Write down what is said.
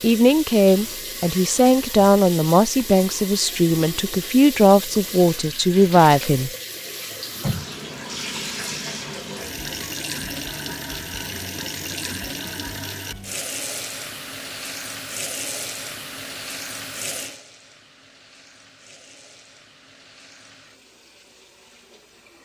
Evening came, and he sank down on the mossy banks of a stream and took a few draughts of water to revive him.